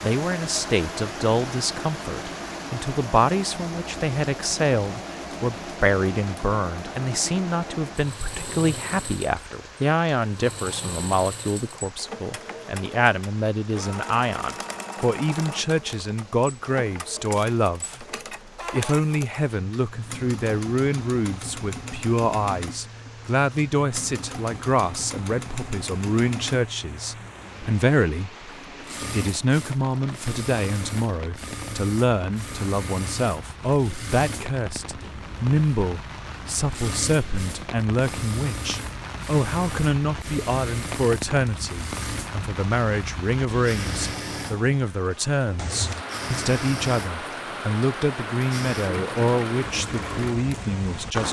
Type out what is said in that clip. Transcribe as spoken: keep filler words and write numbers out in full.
They were in a state of dull discomfort until the bodies from which they had exhaled were buried and burned, and they seemed not to have been particularly happy after. The ion differs from the molecule, the corpuscle, and the atom in that it is an ion. For even churches and God graves do I love. If only heaven looketh through their ruined roofs with pure eyes, gladly do I sit like grass and red poppies on ruined churches. And verily, it is no commandment for today and tomorrow to learn to love oneself. Oh, that cursed, nimble, subtle serpent and lurking witch. Oh, how can I not be ardent for eternity, and for the marriage ring of rings, the ring of the returns? Looked at each other, and looked at the green meadow o'er which the cool evening was just